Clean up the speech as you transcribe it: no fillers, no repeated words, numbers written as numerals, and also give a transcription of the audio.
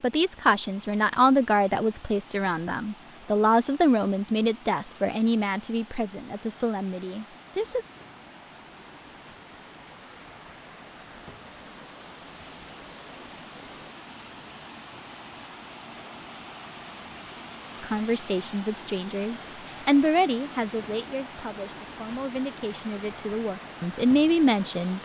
But these cautions were not all the guard that was placed around them. The laws of the Romans made it death for any man to be present at the solemnity. This is conversations with strangers, and Baretti has of late years published a formal vindication of it to the world. It may be mentioned